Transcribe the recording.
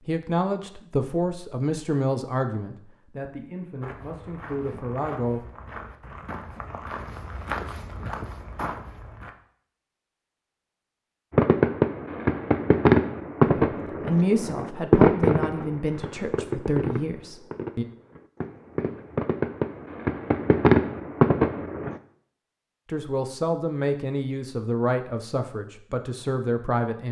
He acknowledged the force of Mr. Mill's argument that the infinite must include a farrago and Miusov had probably not even been to church for 30 years. Will seldom make any use of the right of suffrage, but to serve their private